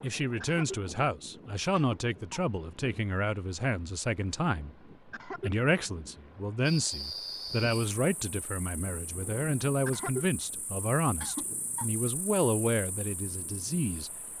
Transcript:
If she returns to his house, I shall not take the trouble of taking her out of his hands a second time, and your Excellency will then see that I was right to defer my marriage with her until I was convinced of her honesty. And he was well aware that it is a disease